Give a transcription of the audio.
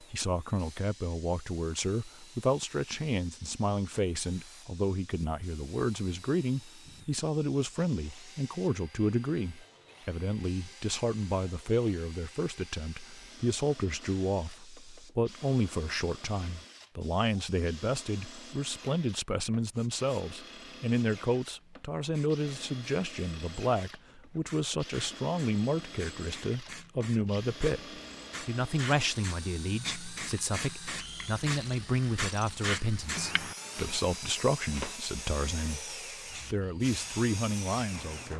He saw Colonel Campbell walk towards her with outstretched hands and smiling face, and although he could not hear the words of his greeting, he saw that it was friendly and cordial to a degree. Evidently, disheartened by the failure of their first attempt, the assaulters drew off, but only for a short time. The lions they had bested were splendid specimens themselves, and in their coats Tarzan noted a suggestion of the black, which was such a strongly marked characteristic of Numa the Pit. "Do nothing rashly, my dear liege," said Suffolk. "Nothing that may bring with it after repentance." "Of self-destruction," said Tarzan. "There are at least 3 hunting lions out there,